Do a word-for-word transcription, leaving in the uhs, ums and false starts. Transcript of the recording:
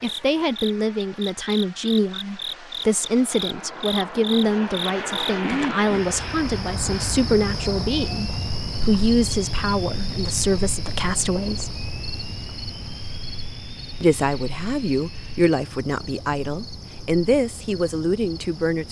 If they had been living in the time of Genion, this incident would have given them the right to think that the island was haunted by some supernatural being who used his power in the service of the castaways. As I would have you, your life would not be idle. In this, he was alluding to Bernard's